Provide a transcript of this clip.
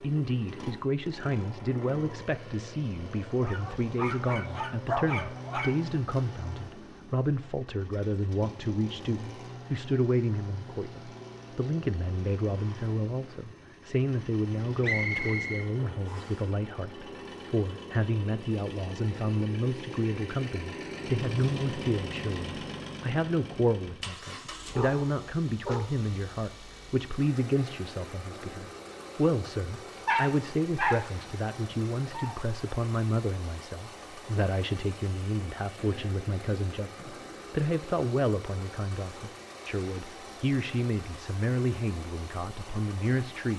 Indeed, His Gracious Highness did well expect to see you before him 3 days agone, at the turn. Dazed and confounded, Robin faltered rather than walked to reach Duke, who stood awaiting him in the courtyard. The Lincoln men bade Robin farewell also, saying that they would now go on towards their own homes with a light heart, for, having met the outlaws and found them most agreeable company, they had no more fear of Sherwood. I have no quarrel with my cousin, and I will not come between him and your heart, which pleads against yourself on his behalf. Well, sir, I would say with reference to that which you once did press upon my mother and myself, that I should take your name and have fortune with my cousin Geoffrey, but I have thought well upon your kind offer. Sherwood, he or she may be summarily hanged when caught upon the nearest tree